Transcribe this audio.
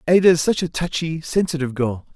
Ada is such a touchy, sensitive girl.